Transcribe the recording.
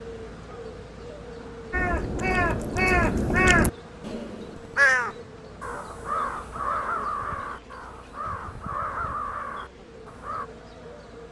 (no speech)